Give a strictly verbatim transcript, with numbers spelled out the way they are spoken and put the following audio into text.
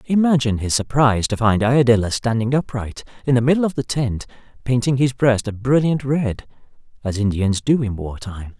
Imagine his surprise to find Ayodele standing upright in the middle of the tent, painting his breast a brilliant red, as Indians do in wartime.